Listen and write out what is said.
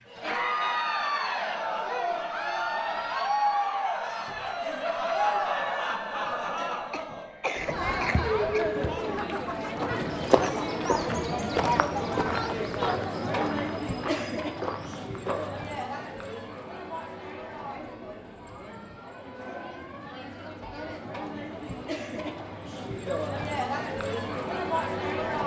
(no speech)